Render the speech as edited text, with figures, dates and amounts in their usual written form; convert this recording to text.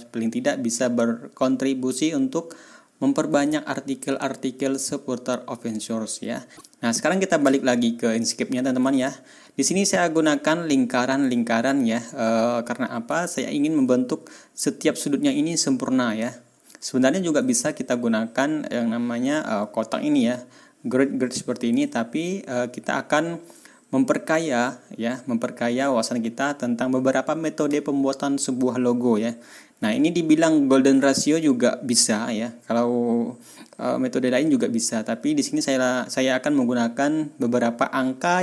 paling tidak bisa berkontribusi untuk memperbanyak artikel-artikel seputar open source ya. Nah, sekarang kita balik lagi ke Inkscape-nya teman-teman ya. Di sini saya gunakan lingkaran-lingkaran ya. Karena apa? Saya ingin membentuk setiap sudutnya ini sempurna ya. Sebenarnya juga bisa kita gunakan yang namanya kotak ini ya. Grid seperti ini, tapi kita akan memperkaya wawasan kita tentang beberapa metode pembuatan sebuah logo ya. Nah, ini dibilang golden ratio juga bisa ya. Kalau metode lain juga bisa, tapi di sini saya akan menggunakan beberapa angka